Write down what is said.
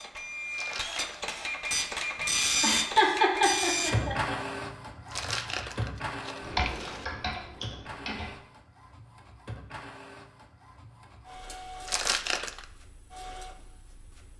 (no speech)